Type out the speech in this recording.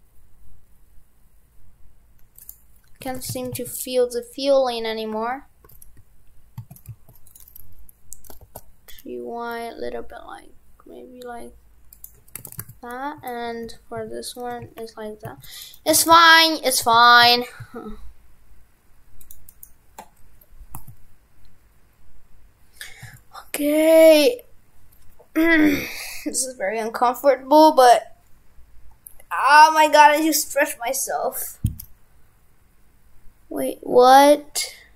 Can't seem to feel the feeling anymore. GY a little bit like, maybe like that, and for this one it's like that. It's fine, it's fine. Okay. This is very uncomfortable, but oh my god, I just stretched myself. Wait, what?